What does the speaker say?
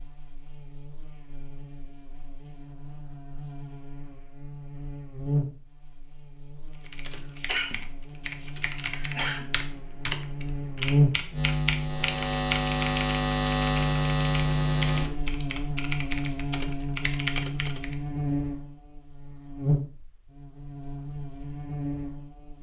(no speech)